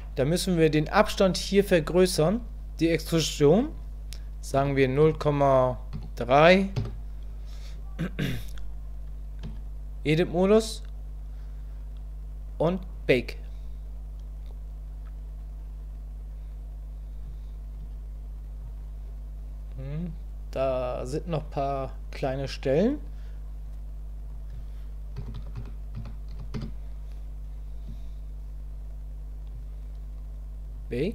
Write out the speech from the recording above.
Da müssen wir den Abstand hier vergrößern. Die Extrusion, sagen wir 0,3. Edit-Modus und Bake. Da sind noch ein paar kleine Stellen. Bake.